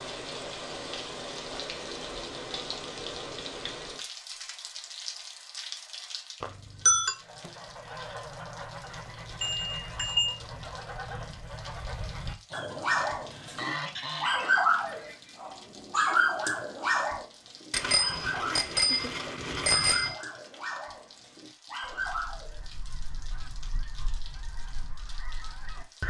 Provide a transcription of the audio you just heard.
(no speech)